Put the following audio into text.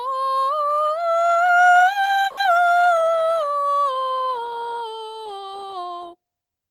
(no speech)